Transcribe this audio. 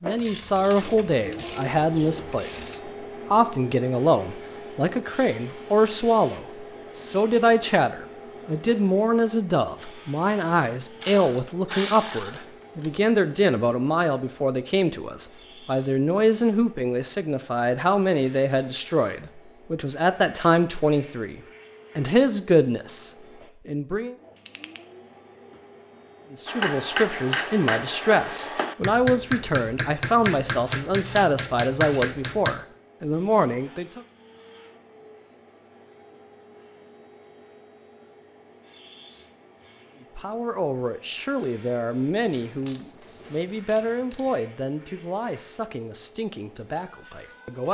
Many sorrowful days I had in this place, often getting alone, like a crane or a swallow. So did I chatter, I did mourn as a dove, mine eyes ill with looking upward. They began their din about a mile before they came to us. By their noise and whooping they signified how many they had destroyed, which was at that time 23. And his goodness in bringing suitable scriptures in my distress. When I was returned, I found myself as unsatisfied as I was before. In the morning they took power over it. Surely there are many who may be better employed than to lie sucking a stinking tobacco pipe.